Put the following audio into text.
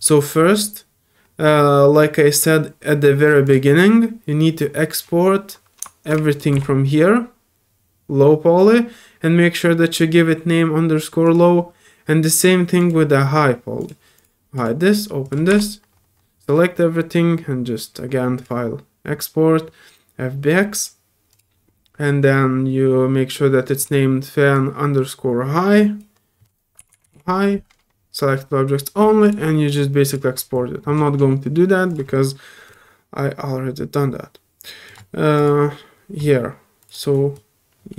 So first, like I said at the very beginning, you need to export everything from here, low poly, and make sure that you give it name underscore low, and the same thing with the high poly. Hide this, open this, select everything, and just again file export FBX, and then you make sure that it's named fan underscore high, select objects only, and you just basically export it. I'm not going to do that because I already done that here. So